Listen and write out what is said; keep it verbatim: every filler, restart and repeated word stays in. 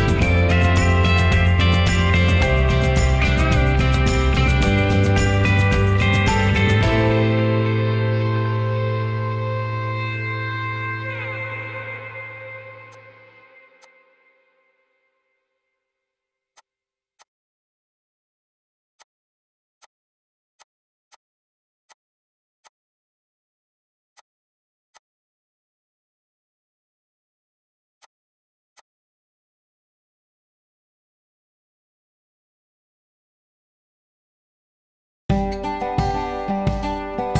(no speech)